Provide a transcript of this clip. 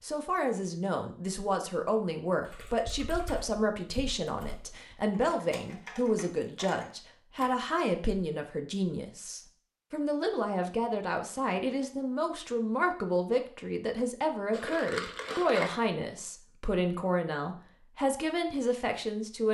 So far as is known, this was her only work, but she built up some reputation on it, and Belvane, who was a good judge, had a high opinion of her genius. From the little I have gathered outside, it is the most remarkable victory that has ever occurred. Royal Highness, put in Coronel, has given his affections to